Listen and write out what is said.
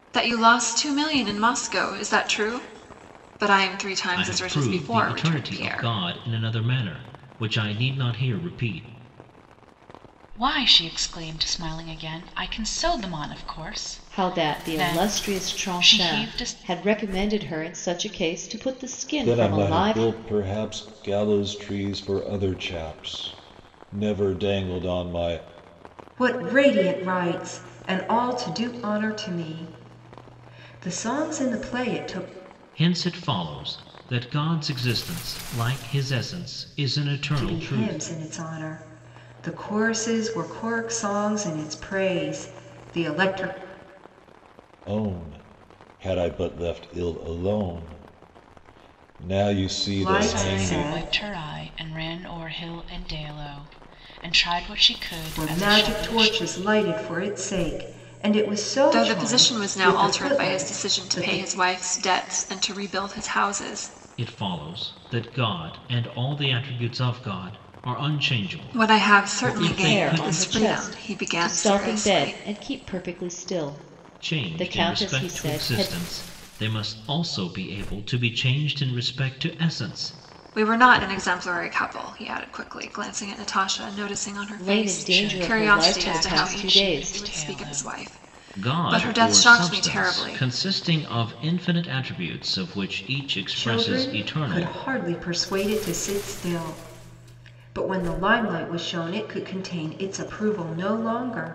That you lost 2 million in Moscow, is that true? But I am 3 times as rich as before, returned Pierre. Of God in another manner, which I need not here repeat. Why, she exclaimed, smiling again, I can sew them on, of course. How that the illustrious Tronchin had recommended her in such a case to put the skin from a live... Then I might have built perhaps gallows trees for other chaps. Never dangled on my... What radiant rights, and all to do honor to me. The songs in the play it took... Hence it follows that God's existence, like his essence, is an eternal truth. To be hymns in its honor. The choruses were choric songs in its praise. The electric... Own, had I but left ill alone. Now you see the hanging... wiped her eye and ran o'er hill and dale, and tried what she could. Were magic torches lighted for its sake, and it was so... Though the position was now altered by his decision to pay his wife's debts and to rebuild his houses. It follows that God and all the attributes of God are unchangeable. What I have certainly gained is freedom, he began seriously. Stop in bed and keep perfectly still. Changed in respect to existence, they must also be able to be changed in respect to essence. We were not an exemplary couple, he added quickly, glancing at Natasha and noticing on her face curiosity as to how ancient he would speak of his wife. God, but her death shocked me terribly. Consisting of infinite attributes of which each expresses eternal. Could hardly persuade it to sit still. But when the limelight was shown, it could contain its approval no longer.